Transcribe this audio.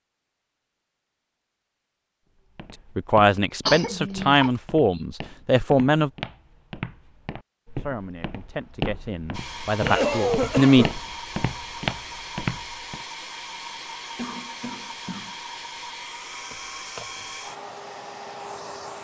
requires an expense of time and forms. Therefore, men of ceremony are content to get in by the back door. In the meantime,